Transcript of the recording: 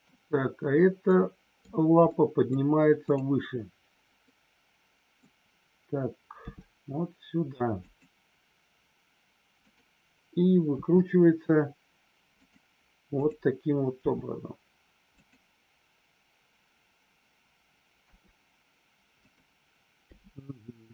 Так, а эта лапа поднимается выше. Так, вот сюда. И выкручивается вот таким вот образом.